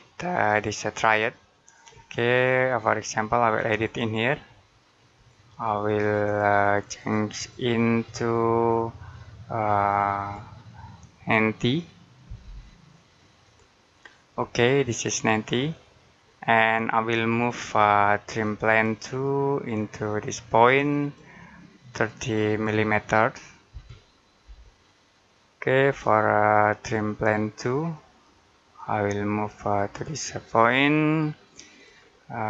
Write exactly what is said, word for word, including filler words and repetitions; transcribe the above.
Uh, this uh, try it. Okay, for example, I will edit in here. I will uh, change into uh, ninety. Okay, this is ninety, and I will move uh, trim plane two into this point, thirty millimeters. Okay, for uh, trim plane two, I will move uh, to this point. Uh,